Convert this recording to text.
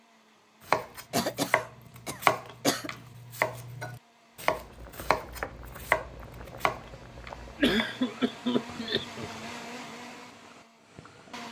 (no speech)